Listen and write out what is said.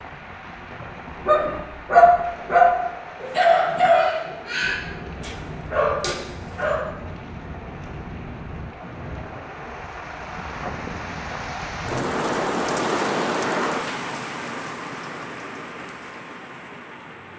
(no speech)